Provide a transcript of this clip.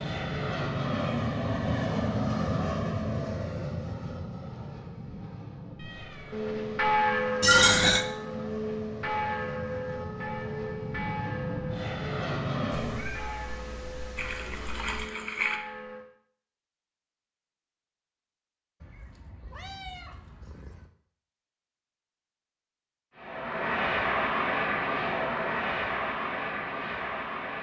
(no speech)